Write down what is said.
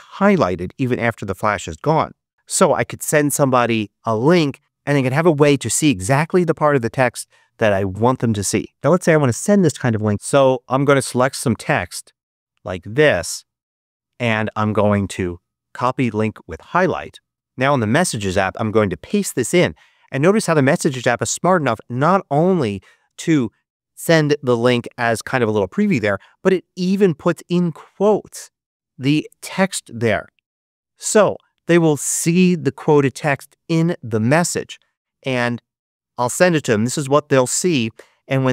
highlighted even after the flash is gone. So I could send somebody a link and I could have a way to see exactly the part of the text that I want them to see. Now let's say I want to send this kind of link. So I'm going to select some text like this, and I'm going to copy link with highlight. Now in the Messages app, I'm going to paste this in. And notice how the Messages app is smart enough not only to send the link as kind of a little preview there, but it even puts in quotes the text there. So they will see the quoted text in the message, and I'll send it to them. This is what they'll see. And when